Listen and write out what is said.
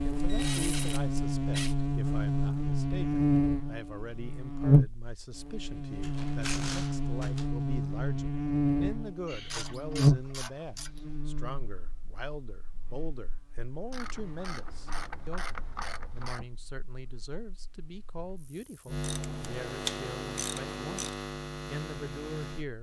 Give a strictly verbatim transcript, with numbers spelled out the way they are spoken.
And for that reason I suspect, if I am not mistaken, I have already imparted my suspicion to you that the next life will be larger, in the good as well as in the bad, stronger, wilder, bolder, and more tremendous. The morning certainly deserves to be called beautiful. The average feels quite warm. In the verdure here